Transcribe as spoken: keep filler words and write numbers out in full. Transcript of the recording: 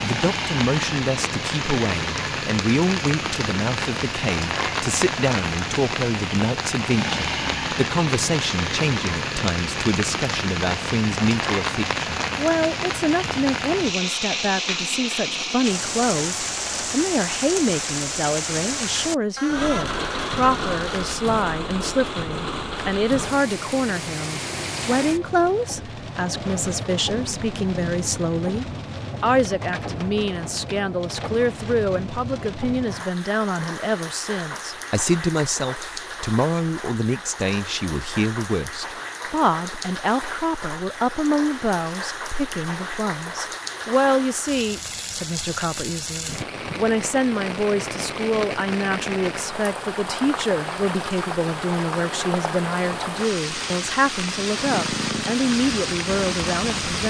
The doctor motioned us to keep away, and we all went to the mouth of the cave to sit down and talk over the night's adventure, the conversation changing at times to a discussion of our friend's mental affection. Well, it's enough to make anyone step backward to see such funny clothes. And they are haymaking of Delagrey as sure as you live. Cropper is sly and slippery, and it is hard to corner him. Wedding clothes? Asked Missus Fisher, speaking very slowly. Isaac acted mean and scandalous clear through, and public opinion has been down on him ever since. I said to myself, tomorrow or the next day she will hear the worst. Bob and Alf Cropper were up among the boughs, picking the plums. Well, you see, said Mister Cropper easily, when I send my boys to school, I naturally expect that the teacher will be capable of doing the work she has been hired to do. Wells happened to look up, and immediately whirled around at them